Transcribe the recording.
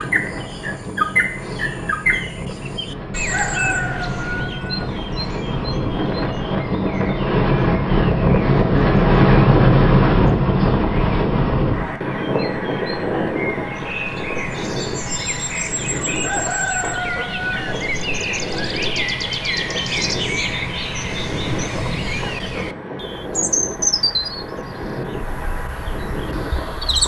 (no speech)